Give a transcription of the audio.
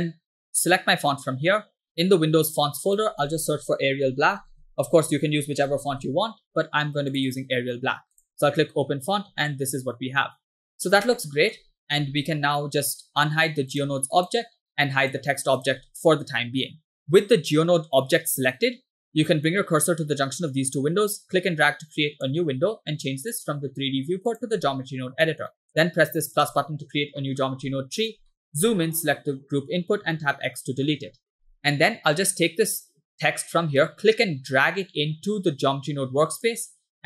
select my font from here. In the Windows Fonts folder, I'll just search for Arial Black. Of course, you can use whichever font you want, but I'm going to be using Arial Black. So I'll click Open Font, and this is what we have. So that looks great, and we can now just unhide the GeoNodes object and hide the text object for the time being. With the GeoNode object selected, you can bring your cursor to the junction of these two windows, click and drag to create a new window, and change this from the 3D viewport to the geometry node editor. Then press this plus button to create a new geometry node tree, zoom in, select the group input, and tap X to delete it. And then I'll just take this text from here, click and drag it into the geometry node workspace,